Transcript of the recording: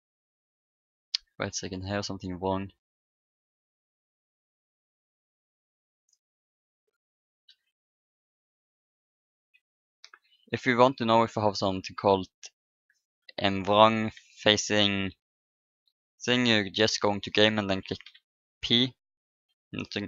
Wait a second, I have something wrong. If you want to know if I have something called wrong facing thing, you're just going to game and then click P. And